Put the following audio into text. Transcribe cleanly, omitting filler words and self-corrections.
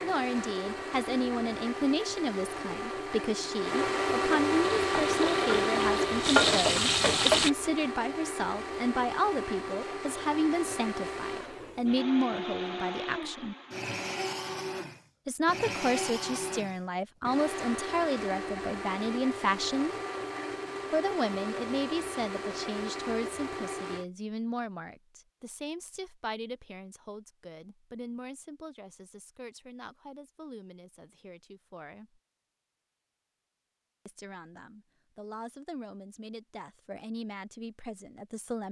Nor indeed has anyone an inclination of this kind, because she, upon whom personal favor has been conferred, is considered by herself and by all the people as having been sanctified and made more holy by the action. Is not the course which you steer in life almost entirely directed by vanity and fashion? For the women, it may be said that the change towards simplicity is even more marked. The same stiff-bodied appearance holds good, but in more simple dresses the skirts were not quite as voluminous as heretofore. Around them, the laws of the Romans made it death for any man to be present at the solemnity